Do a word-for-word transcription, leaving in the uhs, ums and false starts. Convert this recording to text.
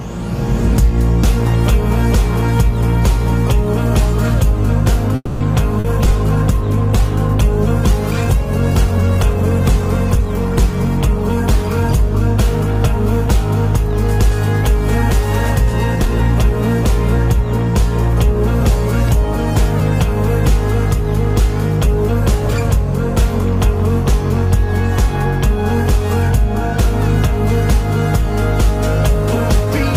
(no speech)